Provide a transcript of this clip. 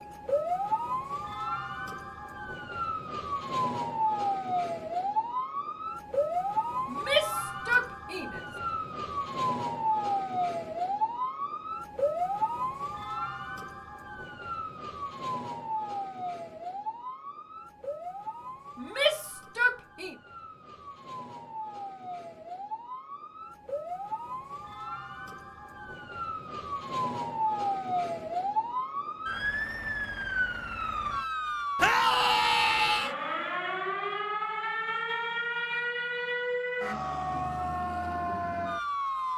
(no speech)